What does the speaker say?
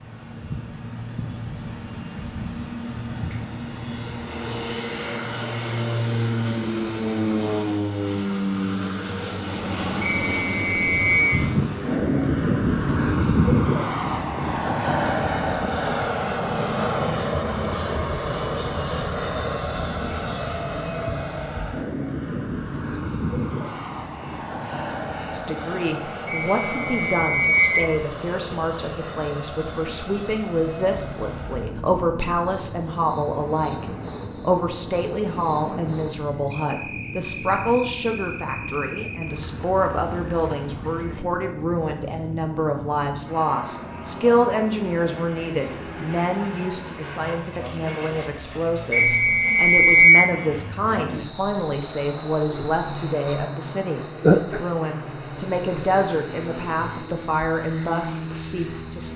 Degree, what could be done to stay the fierce march of the flames which were sweeping resistlessly over palace and hovel alike, over stately hall and miserable hut? The Spreckels sugar factory and a score of other buildings were reported ruined and a number of lives lost. Skilled engineers were needed, men used to the scientific handling of explosives, and it was men of this kind who finally saved what is left today of the city, ruin, to make a desert in the path of the fire and thus seek to